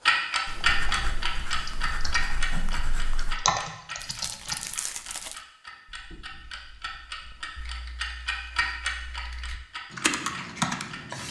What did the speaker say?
(no speech)